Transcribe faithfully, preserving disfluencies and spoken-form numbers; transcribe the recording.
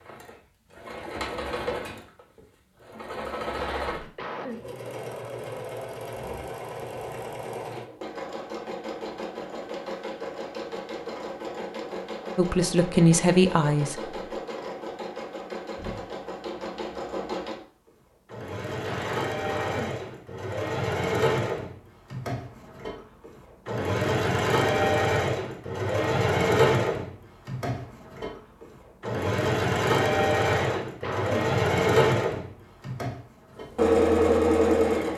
Hopeless look in his heavy eyes.